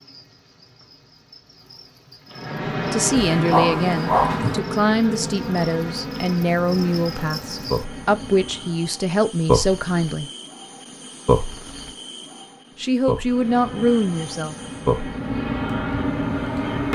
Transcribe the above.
To see Enderley again, to climb the steep meadows and narrow mule paths, up which he used to help me so kindly. She hoped you would not ruin yourself.